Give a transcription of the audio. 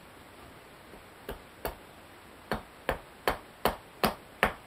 (no speech)